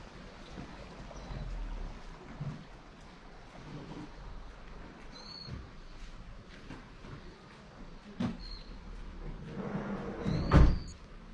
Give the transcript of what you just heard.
(no speech)